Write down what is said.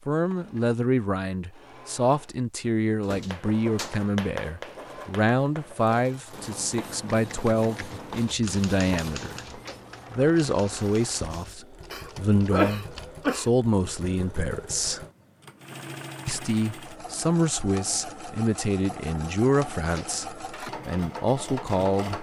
Firm, leathery rind, soft interior like brie or camembert, round 5 to 6 by 12 inches in diameter. There is also a soft Vendôme, sold mostly in Paris. Tasty, summer Swiss, imitated in Jura, France, and also called